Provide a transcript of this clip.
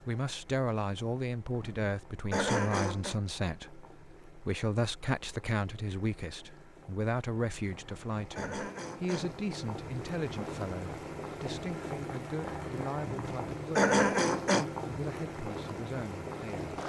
We must sterilize all the imported earth between sunrise and sunset. We shall thus catch the Count at his weakest, and without a refuge to fly to. He is a decent, intelligent fellow, distinctly a good, reliable type of worker, with a headpiece of his own.